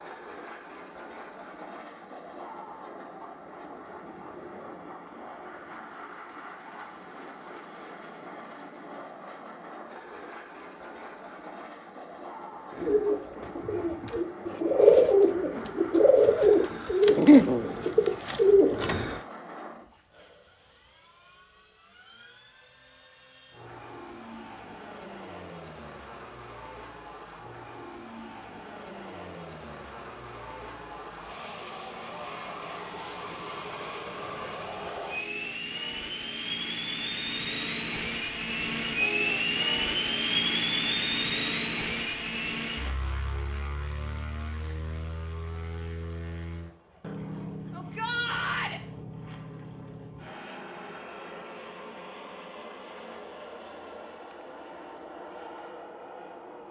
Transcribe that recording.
(no speech)